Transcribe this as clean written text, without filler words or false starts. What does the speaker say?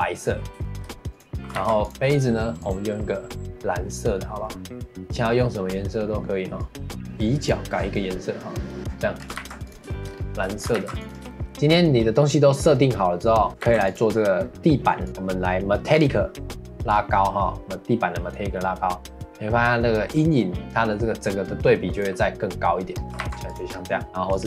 白色，然后杯子呢，我们用一个蓝色的，好不好？想要用什么颜色都可以哈，比较改一个颜色哈，这样蓝色的。今天你的东西都设定好了之后，可以来做这个地板，我们来 Metallic 拉高哈，地板的 Metallic 拉高，你会发现那个阴影，它的这个整个的对比就会再更高一点，就像这样，然后是